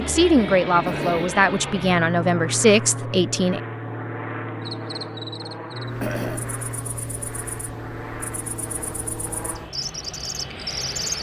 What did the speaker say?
Succeeding great lava flow was that which began on November 6, 1880.